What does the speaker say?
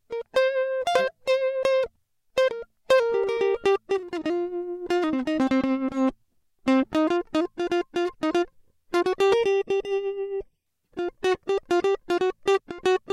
(no speech)